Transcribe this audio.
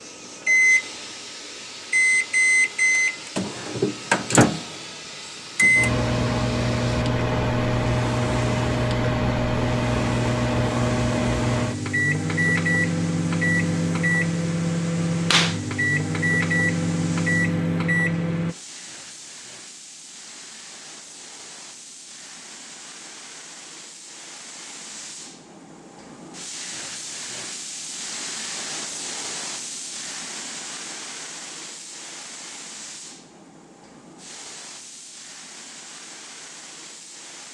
(no speech)